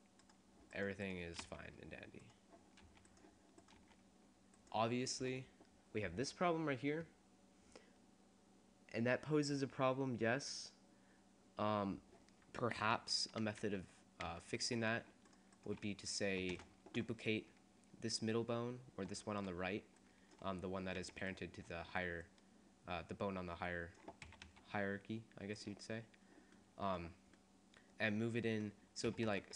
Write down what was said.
everything is fine and dandy. Obviously, we have this problem right here, and that poses a problem, yes. Perhaps a method of fixing that would be to, say, duplicate this middle bone, or this one on the right, the one that is parented to the higher, the bone on the higher hierarchy, I guess you'd say, and move it in so it'd be like